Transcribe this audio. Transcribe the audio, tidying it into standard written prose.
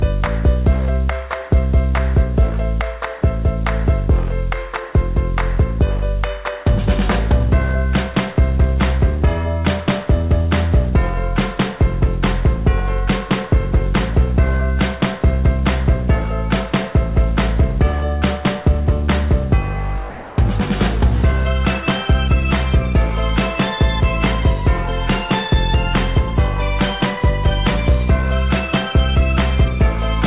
(no speech)